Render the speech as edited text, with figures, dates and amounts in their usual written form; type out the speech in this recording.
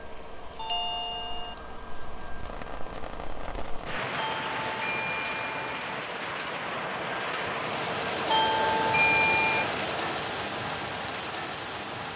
(no speech)